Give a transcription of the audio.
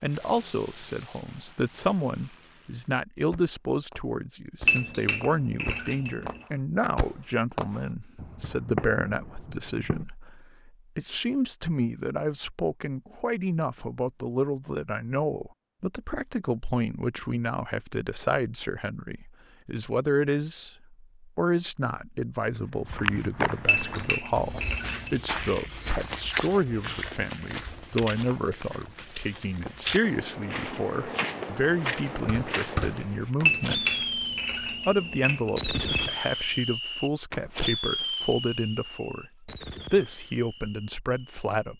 "And also," said Holmes, "that some one is not ill disposed towards you, since they warn you of danger." "And now, gentlemen," said the baronet with decision, "it seems to me that I have spoken quite enough about the little that I know. But the practical point which we now have to decide, Sir Henry, is whether it is or is not advisable for you to go to Baskerville Hall. It's the pet story of the family, though I never thought of taking it seriously before. Very deeply interested in your movements." Out of the envelope he took a half sheet of foolscap paper, folded into 4. This he opened and spread flat